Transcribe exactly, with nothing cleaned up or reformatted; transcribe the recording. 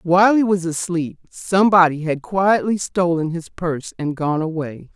While he was asleep, somebody had quietly stolen his purse and gone away.